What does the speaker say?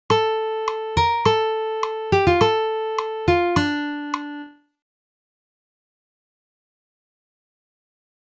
(no speech)